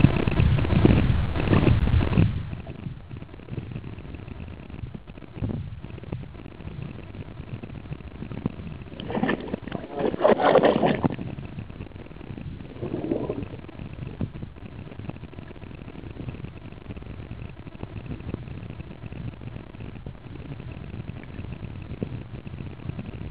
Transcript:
(no speech)